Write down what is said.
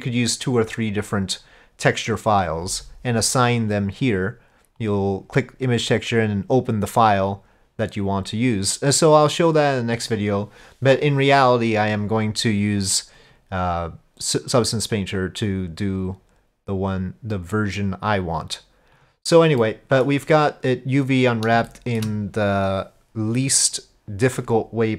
could use 2 or 3 different texture files and assign them here. You'll click image texture and open the file that you want to use. So I'll show that in the next video, but in reality I am going to use Substance Painter to do the version I want. So anyway, but we've got it UV unwrapped in the least difficult way